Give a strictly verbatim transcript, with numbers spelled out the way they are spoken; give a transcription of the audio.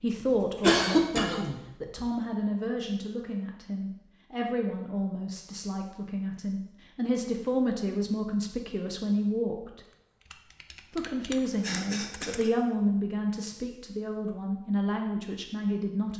He thought, or rather felt, that Tom had an aversion to looking at him. Every one almost disliked looking at him, and his deformity was more conspicuous when he walked. A little confusingly, but the young woman began to speak to the old one in a language which Maggie did not